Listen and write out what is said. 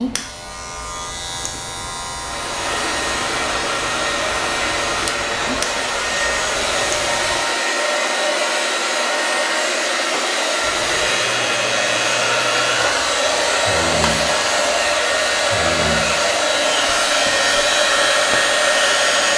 (no speech)